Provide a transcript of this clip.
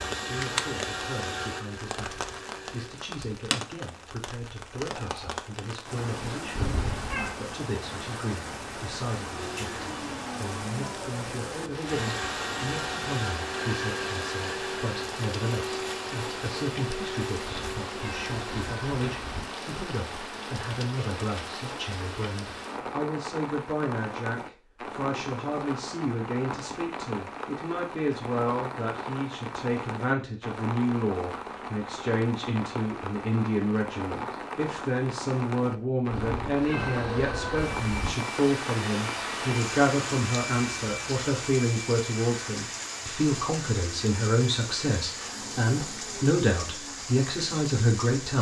Mr. Cheesacre again prepared to throw himself into his former position, but to this Mrs. Greenwood decidedly objected. "I am not going to afford of a woman, not alone," he said to himself, but nevertheless, at a certain pastry baker's of whose shop he had knowledge, he got up and had another glass of cherry brandy. "I will say good-bye now, Jack, for I shall hardly see you again to speak to. It might be as well that he should take advantage of the new law and exchange into an Indian regiment. If then some word warmer than any he had yet spoken should fall from him, he would gather from her answer what her feelings were towards him, feel confidence in her own success, and, no doubt, the exercise of her great talent